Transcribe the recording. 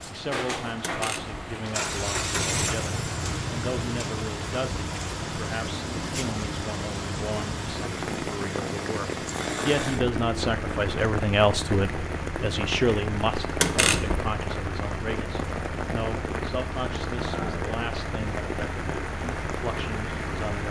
several times talks of giving up philosophy altogether, and though he never really does it, perhaps he only is one degree of the work, yet he does not sacrifice everything else to it, as he surely must have been conscious of his own greatness. No, self-consciousness is the last thing that fluctuates is